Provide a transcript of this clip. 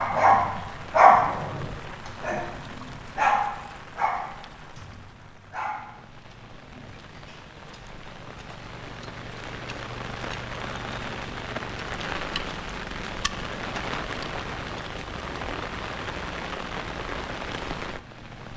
(no speech)